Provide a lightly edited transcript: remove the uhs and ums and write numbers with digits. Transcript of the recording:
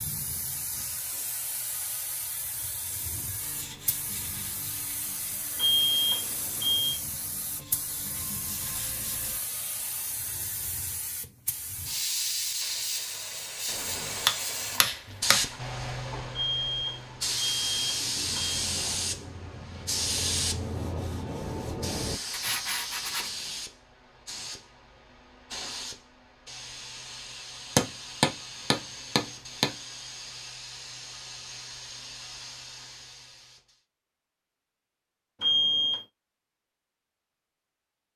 (no speech)